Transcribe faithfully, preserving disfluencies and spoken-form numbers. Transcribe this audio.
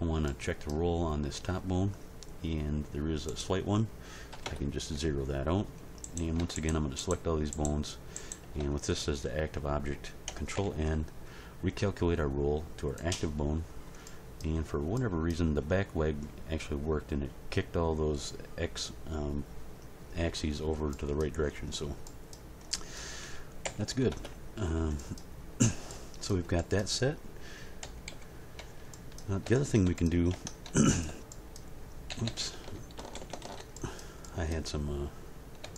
I want to check the roll on this top bone, and there is a slight one. I can just zero that out, and once again I'm going to select all these bones, and with this as the active object, Control N, recalculate our roll to our active bone, and for whatever reason the back leg actually worked and it kicked all those X um, axes over to the right direction, so that's good. Um, so we've got that set. Now the other thing we can do oops, I had some uh,